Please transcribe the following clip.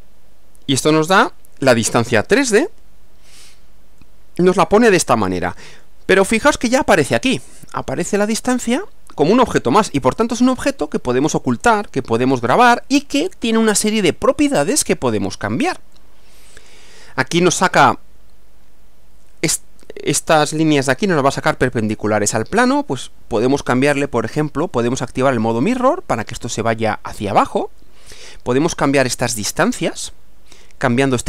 Y esto nos da la distancia 3D. Nos la pone de esta manera. Pero fijaos que ya aparece aquí. Aparece la distancia como un objeto más. Y por tanto es un objeto que podemos ocultar, que podemos grabar y que tiene una serie de propiedades que podemos cambiar. Aquí nos saca... Estas líneas de aquí nos las va a sacar perpendiculares al plano. Pues podemos cambiarle, por ejemplo, podemos activar el modo mirror para que esto se vaya hacia abajo. Podemos cambiar estas distancias, cambiando este